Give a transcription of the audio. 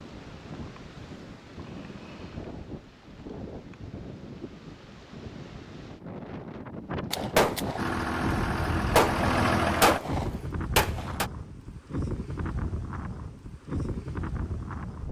(no speech)